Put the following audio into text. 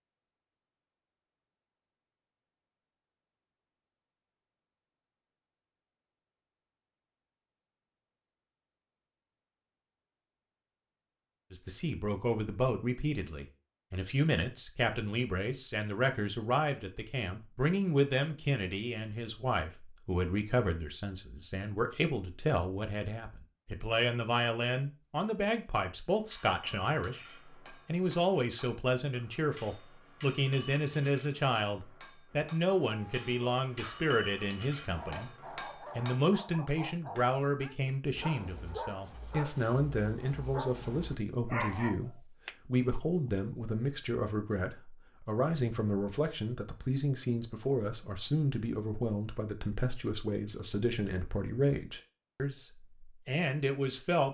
The sea broke over the boat repeatedly. In a few minutes Captain Leebrace and the wreckers arrived at the camp, bringing with them Kennedy and his wife, who had recovered their senses, and were able to tell what had happened. He could play on the violin, on the bagpipes, both Scotch and Irish, and he was always so pleasant and cheerful, looking as innocent as a child, that no one could be long dispirited in his company, and the most impatient growler became ashamed of himself. If now and then intervals of felicity open to view, we behold them with a mixture of regret, arising from the reflection that the pleasing scenes before us are soon to be overwhelmed by the tempestuous waves of sedition and party rage. And it was felt